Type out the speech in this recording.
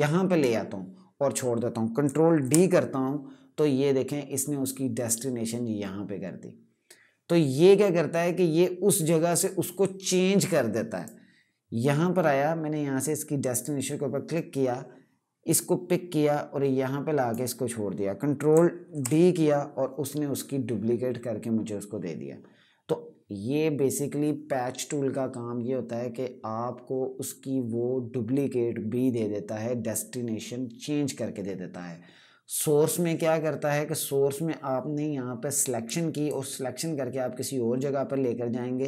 यहाँ पे ले आता हूँ और छोड़ देता हूँ, कंट्रोल डी करता हूँ, तो ये देखें इसने उसकी डेस्टिनेशन यहाँ पे कर दी। तो ये क्या करता है कि ये उस जगह से उसको चेंज कर देता है। यहाँ पर आया, मैंने यहाँ से इसकी डेस्टिनेशन के ऊपर क्लिक किया, इसको पिक किया और यहाँ पे ला के इसको छोड़ दिया, कंट्रोल डी किया और उसने उसकी डुप्लीकेट करके मुझे उसको दे दिया। तो ये बेसिकली पैच टूल का काम ये होता है कि आपको उसकी वो डुप्लीकेट भी दे देता है, डेस्टिनेशन चेंज करके दे देता है। सोर्स में क्या करता है कि सोर्स में आपने यहाँ पे सिलेक्शन की और सिलेक्शन करके आप किसी और जगह पर लेकर जाएंगे